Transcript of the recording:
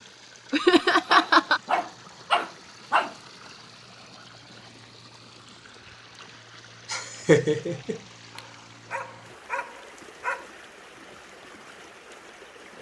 (no speech)